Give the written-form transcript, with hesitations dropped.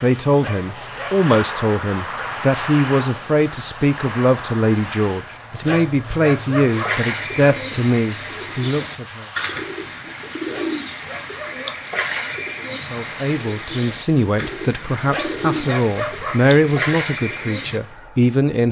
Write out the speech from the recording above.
They told him, almost told him, that he was afraid to speak of love to Lady George. "It may be play to you, but it's death to me." He looked at her, himself able to insinuate that perhaps after all Mary was not a good creature, even in